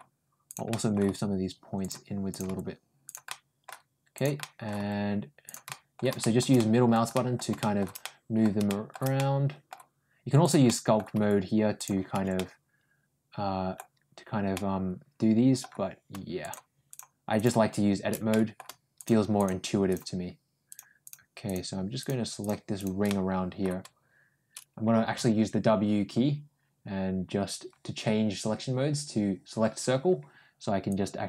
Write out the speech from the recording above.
I'll also move some of these points inwards a little bit. Okay, and yep, so just use middle mouse button to kind of move them around. You can also use sculpt mode here to kind of do these, but yeah, I just like to use edit mode. Feels more intuitive to me. Okay, so I'm just going to select this ring around here. I'm going to actually use the W key and just to change selection modes to select circle, so I can just